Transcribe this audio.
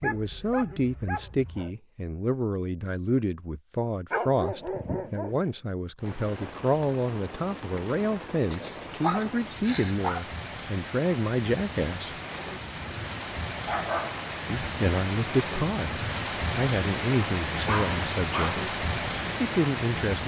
It was so deep and sticky, and liberally diluted with thawed frost, that once I was compelled to crawl along the top of a rail fence 200 feet and more and drag my jackass. And I looked at Todd. I hadn't anything to say on the subject. It didn't interest